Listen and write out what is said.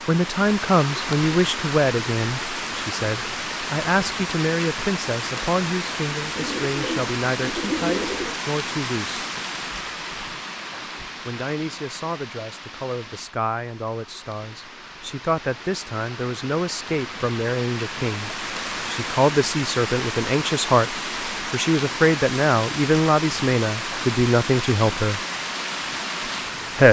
"When the time comes when you wish to wed again," she said, "I ask you to marry a princess upon whose finger this ring shall be neither too tight nor too loose." When Dionysia saw the dress the colour of the sky and all its stars, she thought that this time there was no escape from marrying the king. She called the sea serpent with an anxious heart, for she was afraid that now even Labismena could do nothing to help her.